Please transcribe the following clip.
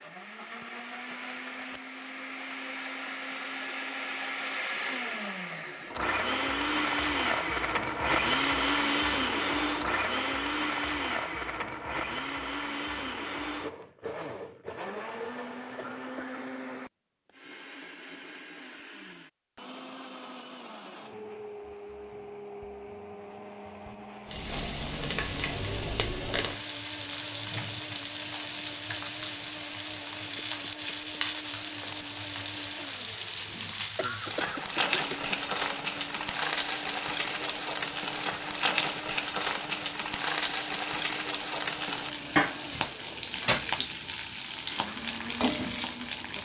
(no speech)